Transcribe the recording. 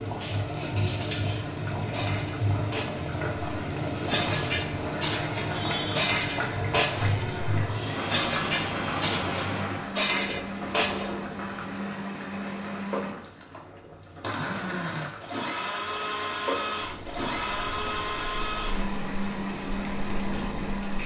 (no speech)